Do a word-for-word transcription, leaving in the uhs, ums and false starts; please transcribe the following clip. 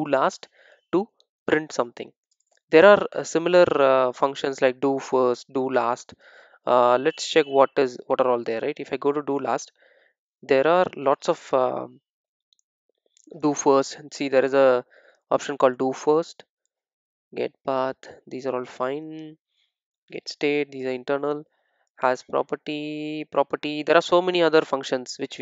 last to print something. There are uh, similar uh, functions like do first, do last. Uh, let's check what is what are all there, right? If I go to do last, there are lots of uh, do first, and see there is a option called do first, get path. These are all fine. Get state, these are internal. Has property, property. There are so many other functions which